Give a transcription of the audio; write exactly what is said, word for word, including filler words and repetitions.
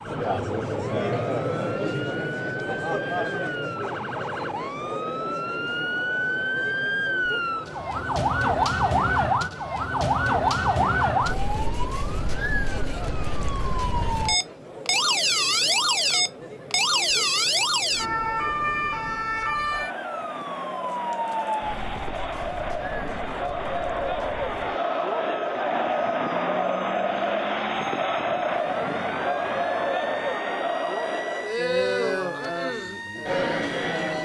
(no speech)